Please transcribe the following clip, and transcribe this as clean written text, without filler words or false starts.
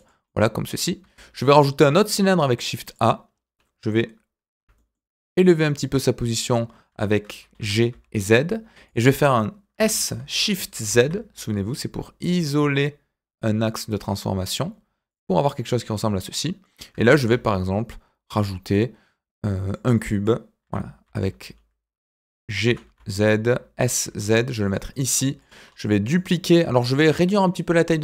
Voilà, comme ceci. Je vais rajouter un autre cylindre avec Shift A. Je vais élever un petit peu sa position avec G et Z. Et je vais faire un S Shift Z. Souvenez-vous, c'est pour isoler un axe de transformation. Pour avoir quelque chose qui ressemble à ceci. Et là, je vais par exemple rajouter un cube. Voilà, avec G, Z, S, Z. Je vais le mettre ici. Je vais dupliquer. Alors, je vais réduire un petit peu la taille